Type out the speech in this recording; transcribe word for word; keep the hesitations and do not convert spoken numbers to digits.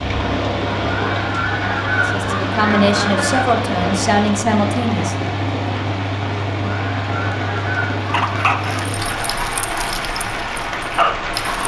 Testing a combination of several tones sounding simultaneously.